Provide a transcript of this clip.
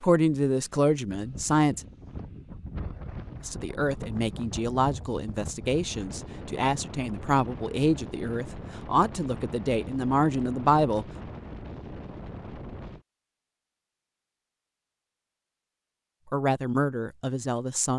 According to this clergyman, science to the Earth and making geological investigations to ascertain the probable age of the Earth ought to look at the date in the margin of the Bible. Or rather murder of his eldest son.